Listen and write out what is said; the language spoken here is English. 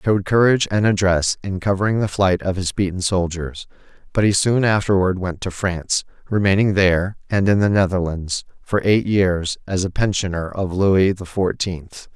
showed courage and address in covering the flight of his beaten soldiers, but he soon afterward went to France, remaining there and in the Netherlands for 8 years as a pensioner of Louis XIV.